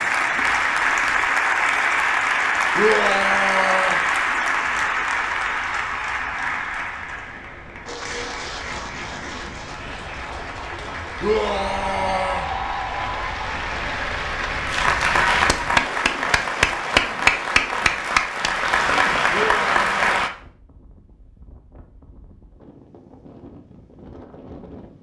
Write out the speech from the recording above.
(no speech)